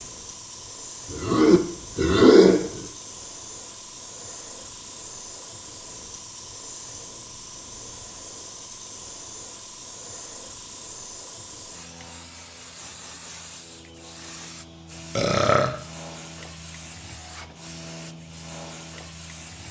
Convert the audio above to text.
(no speech)